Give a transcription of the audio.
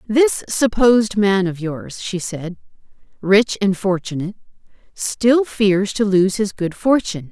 "This supposed man of yours," she said, "rich and fortunate, still fears to lose his good fortune.